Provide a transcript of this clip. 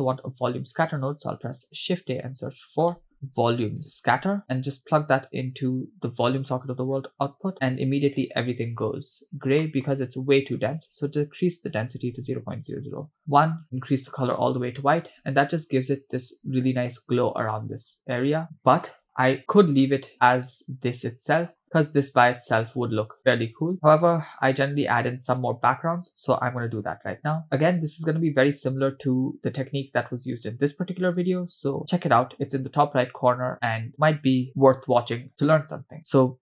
want a volume scatter node, so I'll press Shift A and search for volume scatter and just plug that into the volume socket of the world output, and immediately everything goes gray because it's way too dense. So decrease the density to 0.001, increase the color all the way to white, and that just gives it this really nice glow around this area. But I could leave it as this itself, because this by itself would look fairly cool. However, I generally add in some more backgrounds, so I'm going to do that right now. Again, this is going to be very similar to the technique that was used in this particular video, so check it out. It's in the top right corner and might be worth watching to learn something. So